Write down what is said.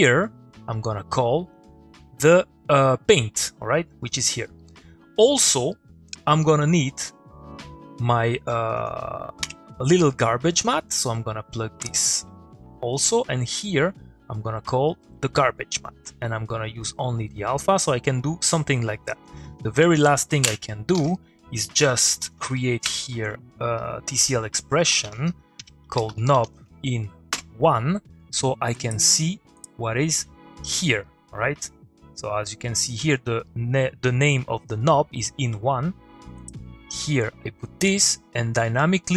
here I'm gonna call the paint, all right, which is here. Also, I'm gonna need my little garbage mat, so I'm gonna plug this also, and here I'm gonna call the garbage mat, and I'm gonna use only the alpha, so I can do something like that. The very last thing I can do is just create here a TCL expression called knob in 1, so I can see what is here, all right? So as you can see here, the name of the knob is in 1. Here I put this, and dynamically